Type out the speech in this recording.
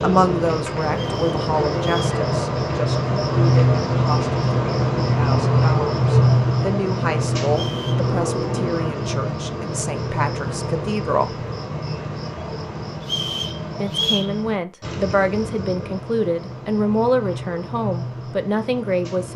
Among those wrecked were the Hall of Justice, just completed at a cost of $300,000, the new high school, the Presbyterian Church, and St. Patrick's Cathedral. Minutes came and went, the bargains had been concluded, and Romola returned home, but nothing grave was